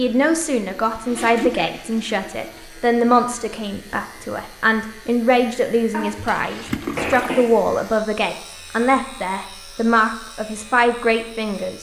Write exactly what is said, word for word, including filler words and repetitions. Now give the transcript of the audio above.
He had no sooner got inside the gate and shut it than the monster came back to it, and, enraged at losing his prize, struck the wall above the gate, and left there the mark of his five great fingers.